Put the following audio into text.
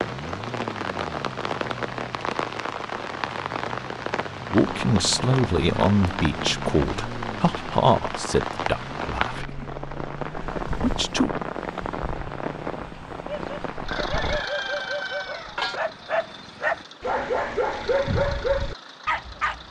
Walking slowly on the beach called "Ha ha," said the duck, laughing. Which two?